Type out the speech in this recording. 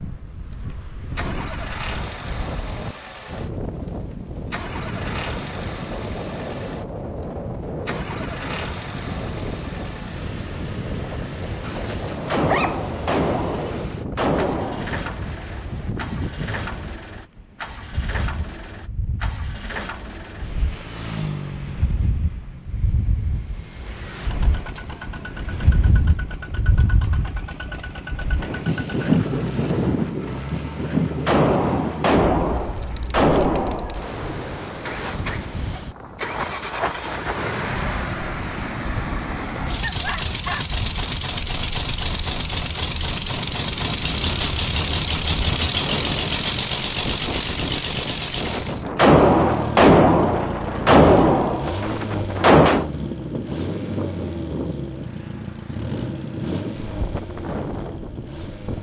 (no speech)